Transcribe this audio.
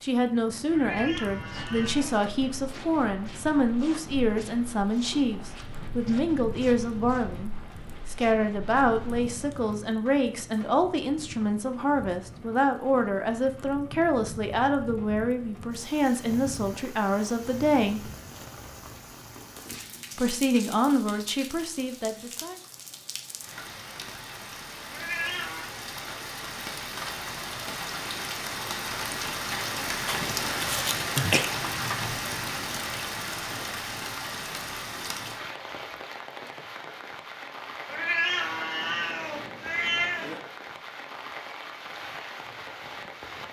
She had no sooner entered than she saw heaps of corn, some in loose ears and some in sheaves, with mingled ears of barley. Scattered about lay sickles and rakes and all the instruments of harvest, without order, as if thrown carelessly out of the weary reaper's hands in the sultry hours of the day. Proceeding onward, she perceived that beside